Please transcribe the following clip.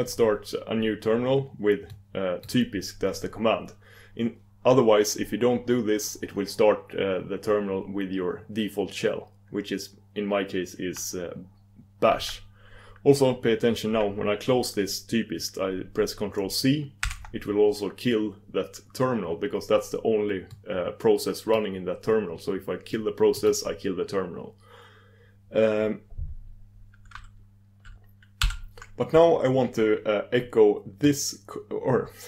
Let's start a new terminal with typisk, that's the command. Otherwise, if you don't do this, it will start the terminal with your default shell, which is, in my case, is bash. Also, pay attention now, when I close this typist, I press Ctrl+C, it will also kill that terminal, because that's the only process running in that terminal. So if I kill the process, I kill the terminal. But now I want to echo this, or